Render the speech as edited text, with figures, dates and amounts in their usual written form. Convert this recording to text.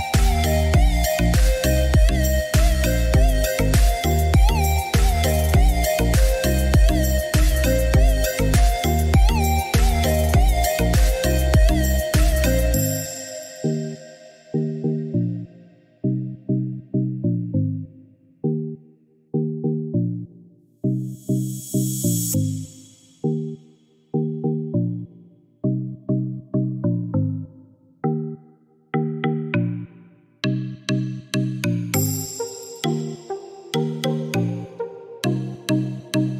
(no speech)